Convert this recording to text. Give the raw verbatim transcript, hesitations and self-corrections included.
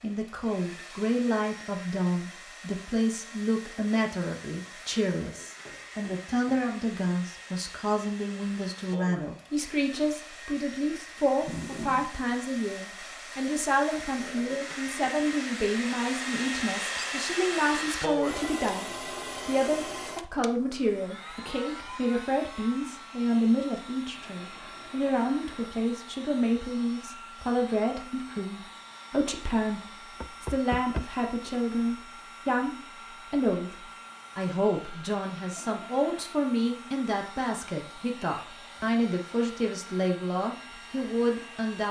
In the cold, grey light of dawn, the place looked unutterably cheerless, and the thunder of the guns was causing the windows to rattle. He screeches with at least four or five times a year, and you seldom can feel the seven little baby mice in each nest. The shilling license color to be dark, the other of colored material. A cake made of red beans lay on the middle of each tray, and around it were placed sugar maple leaves, colored red and cream. O Japan is the land of happy children, young and old. I hope John has some oats for me in that basket, he thought. Signing the fugitive slave law, he would undoubtedly